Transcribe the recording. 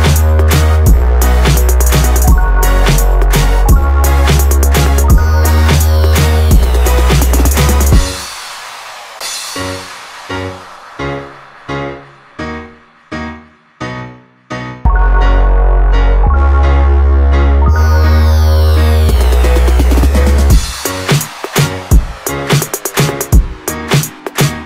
(no speech)